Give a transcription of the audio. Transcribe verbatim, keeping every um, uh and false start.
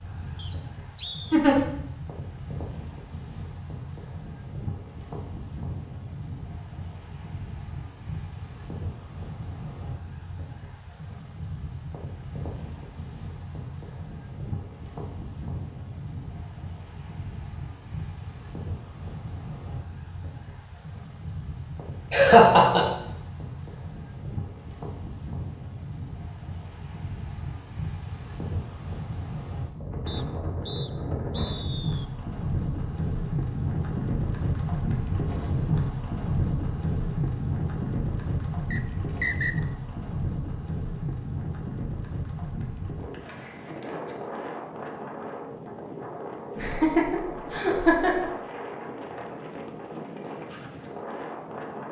(no speech)